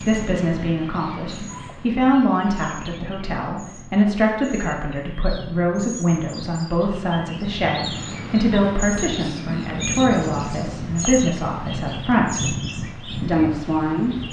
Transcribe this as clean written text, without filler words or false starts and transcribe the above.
this business being accomplished, he found Lon Taft at the hotel and instructed the carpenter to put rows of windows on both sides of the shed and to build partitions for an editorial office and a business office up front. Dung of swine,